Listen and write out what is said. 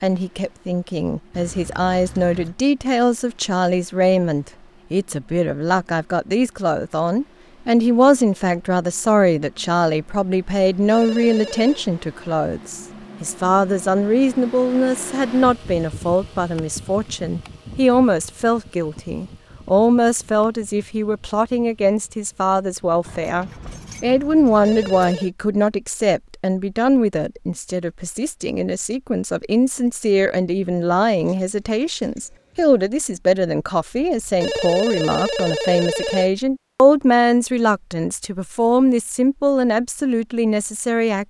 And he kept thinking, as his eyes noted details of Charlie's raiment, "It's a bit of luck I've got these clothes on." And he was in fact rather sorry that Charlie probably paid no real attention to clothes. His father's unreasonableness had not been a fault but a misfortune. He almost felt guilty, almost felt as if he were plotting against his father's welfare. Edwin wondered why he could not accept and be done with it, instead of persisting in a sequence of insincere and even lying hesitations. "Hilda, this is better than coffee," as St. Paul remarked on a famous occasion. The old man's reluctance to perform this simple and absolutely necessary act